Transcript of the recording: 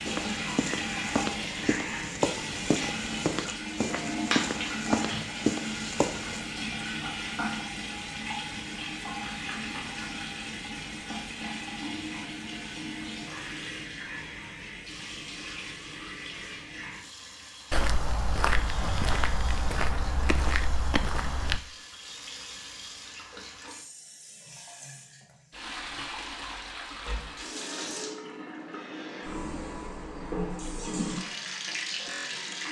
(no speech)